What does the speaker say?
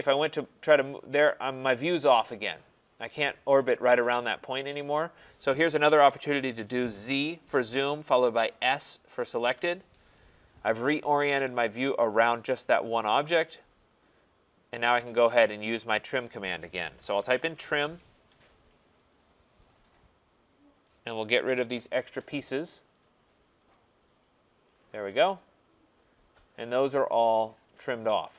if I went to try to move there, my view's off again. I can't orbit right around that point anymore. So here's another opportunity to do Z for zoom, followed by S for selected. I've reoriented my view around just that one object. And now I can go ahead and use my trim command again. So I'll type in trim. And we'll get rid of these extra pieces. There we go. And those are all trimmed off.